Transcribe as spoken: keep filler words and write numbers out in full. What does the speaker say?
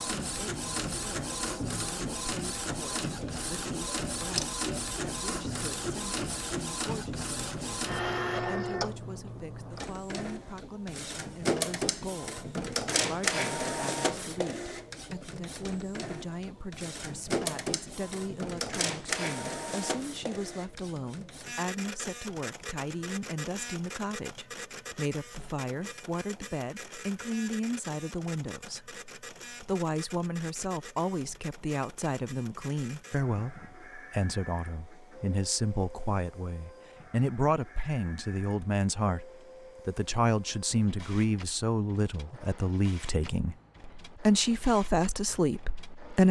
and to which was affixed the following proclamation in letters of gold, large enough for Adams to read. At the deck window, the giant projector spat its deadly electronic stream. As soon as she was left alone, Agnes set to work tidying and dusting the cottage, made up the fire, watered the bed, and cleaned the inside of the windows. The wise woman herself always kept the outside of them clean. "Farewell," answered Otto, in his simple, quiet way, and it brought a pang to the old man's heart that the child should seem to grieve so little at the leave-taking. And she fell fast asleep,